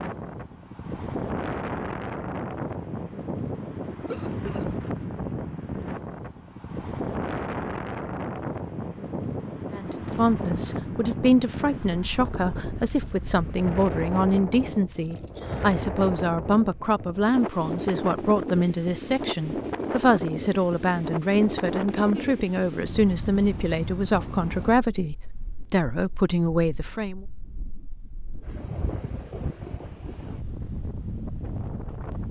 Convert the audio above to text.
Fondness would have been to frighten and shock her as if with something bordering on indecency. I suppose our bumper crop of land prawns is what brought them into this section. The Fuzzies had all abandoned Rainsford and come trooping over as soon as the manipulator was off contragravity. Darrow, putting away the frame,